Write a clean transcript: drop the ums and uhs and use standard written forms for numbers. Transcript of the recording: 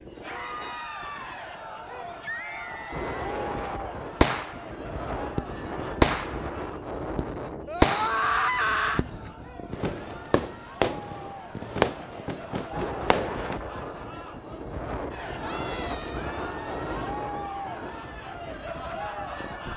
(no speech)